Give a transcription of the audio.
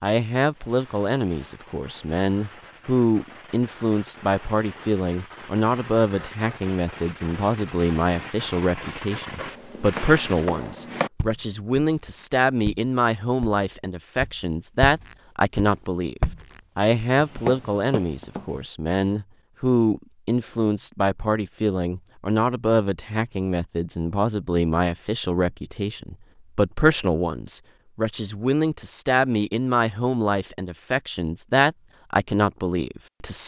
I have political enemies, of course, men who, influenced by party feeling, are not above attacking methods and possibly my official reputation, but personal ones, wretches willing to stab me in my home life and affections, that I cannot believe. I have political enemies, of course, men who, influenced by party feeling, are not above attacking methods and possibly my official reputation, but personal ones, wretches willing to stab me in my home life and affections, that I cannot believe.